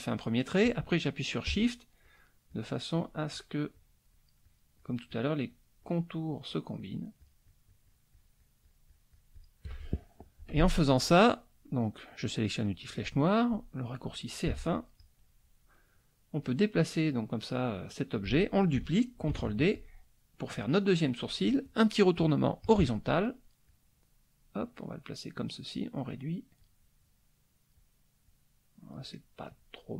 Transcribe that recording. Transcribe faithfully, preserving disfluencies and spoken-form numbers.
je fais un premier trait, après j'appuie sur Shift, de façon à ce que, comme tout à l'heure, les contours se combinent. Et en faisant ça, donc je sélectionne l'outil flèche noire, le raccourci C F un, on peut déplacer donc comme ça cet objet, on le duplique, contrôle D, pour faire notre deuxième sourcil, un petit retournement horizontal, hop, on va le placer comme ceci, on réduit, c'est pas trop